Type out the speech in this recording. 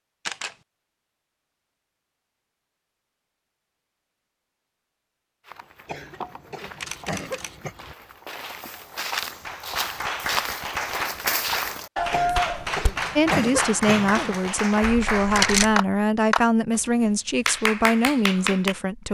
I introduced his name afterwards in my usual happy manner, and I found that Miss Ringan's cheeks were by no means indifferent to